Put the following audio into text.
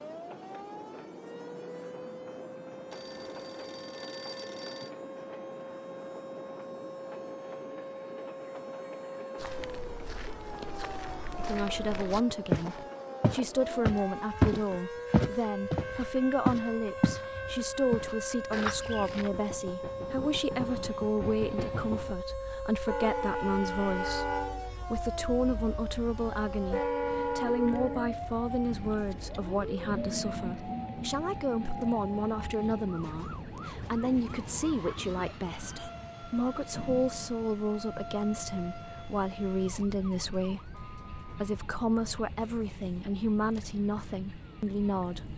I should ever want again. She stood for a moment at the door. Then, her finger on her lips, she stole to a seat on the squab near Bessie. How was she ever to go away into comfort and forget that man's voice, with the tone of unutterable agony, telling more by far than his words of what he had to suffer? "Shall I go and put them on one after another, Mamma? And then you could see which you like best." Margaret's whole soul rose up against him while he reasoned in this way, as if commerce were everything and humanity nothing. Nod.